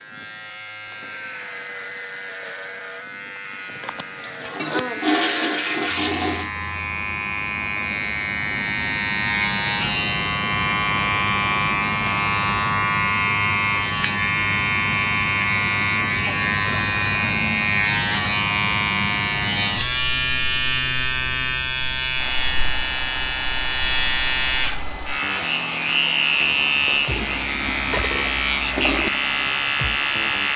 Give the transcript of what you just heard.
(no speech)